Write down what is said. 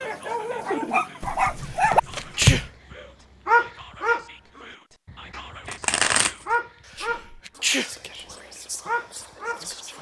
(no speech)